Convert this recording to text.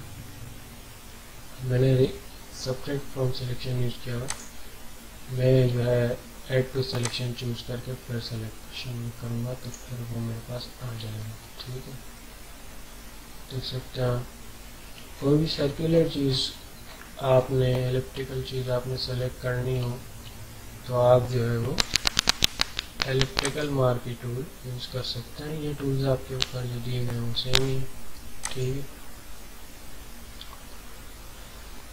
मैंने subtract from selection use किया हुआ, मैं जो है ऐड टू सिलेक्शन चूज़ करके फिर सिलेक्शन करूँगा तो फिर वो मेरे पास आ जाएगा। ठीक है, देख सकते हैं कोई भी सर्कुलर चीज़ आपने, एलिप्टिकल चीज़ आपने सेलेक्ट करनी हो तो आप जो है वो एलिप्टिकल मार्की टूल यूज़ कर सकते हैं। ये टूल्स आपके ऊपर जो दिए गए हैं वो सेम ही। ठीक है,